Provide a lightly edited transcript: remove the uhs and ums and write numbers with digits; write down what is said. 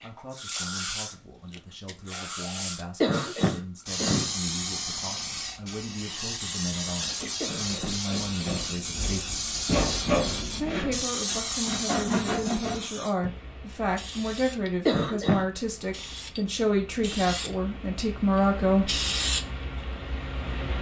I thought the thing impossible under the shelter of a foreign ambassador, but instead took the usual precautions. I waited the approach of the men at arms, only putting my money in a place of safety. Pen, paper, or buckskin covers within the publisher are, in fact, more decorative because more artistic than showy tree cap or antique morocco.